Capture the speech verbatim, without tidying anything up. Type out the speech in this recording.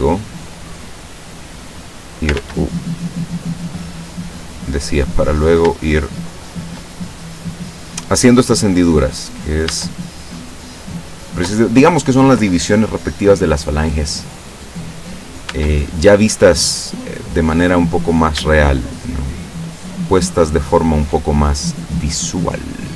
ir uh, decías para luego ir haciendo estas hendiduras, que es digamos que son las divisiones respectivas de las falanges, eh, ya vistas de manera un poco más real, ¿no? Puestas de forma un poco más visual.